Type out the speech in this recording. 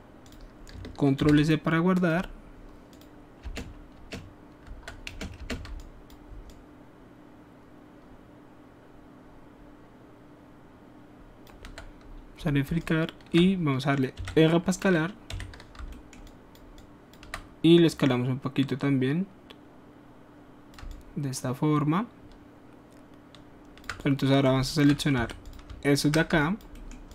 Control S para guardar. Vamos a verificar y vamos a darle R para escalar. Y lo escalamos un poquito también. De esta forma. Entonces ahora vamos a seleccionar esos de acá.